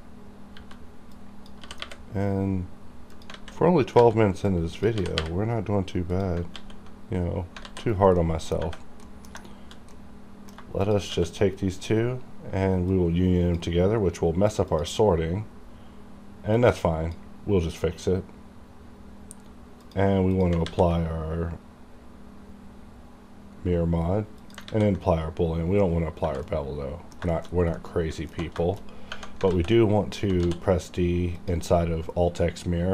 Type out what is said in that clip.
And for only 12 minutes into this video, we're not doing too bad. You know, too hard on myself. Let us just take these two and we will union them together, which will mess up our sorting. And that's fine. We'll just fix it. And we want to apply our mirror mod and then apply our boolean. We don't want to apply our bevel though. We're not crazy people. But we do want to press D inside of Alt-X mirror